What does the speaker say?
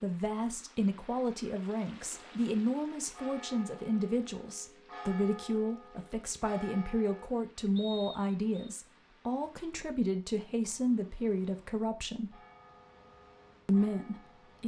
the vast inequality of ranks, the enormous fortunes of individuals, the ridicule affixed by the imperial court to moral ideas, all contributed to hasten the period of corruption. Men,